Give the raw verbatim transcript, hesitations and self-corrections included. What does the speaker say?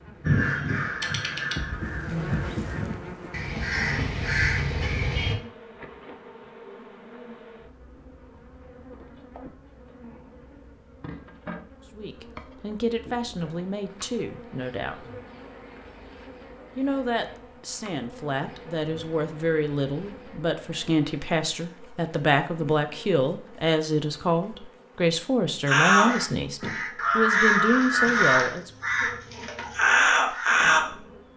Week, and get it fashionably made too, no doubt. You know that sand flat that is worth very little, but for scanty pasture, at the back of the Black Hill, as it is called? Grace Forrester, my youngest niece, who has been doing so well, it's